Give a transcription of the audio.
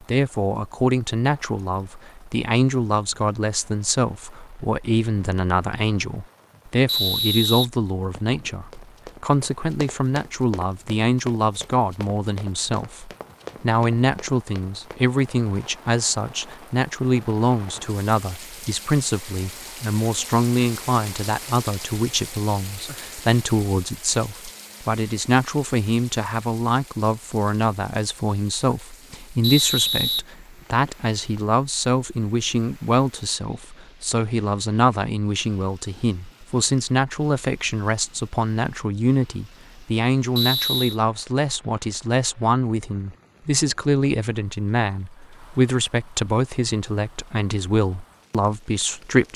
Therefore, according to natural love, the angel loves God less than self, or even than another angel. Therefore, it is of the law of nature. Consequently, from natural love, the angel loves God more than himself. Now in natural things, everything which, as such, naturally belongs to another is principally and more strongly inclined to that other to which it belongs than towards itself. But it is natural for him to have a like love for another as for himself, in this respect, that as he loves self in wishing well to self, so he loves another in wishing well to him. For since natural affection rests upon natural unity, the angel naturally loves less what is less one with him. This is clearly evident in man, with respect to both his intellect and his will. Love be stripped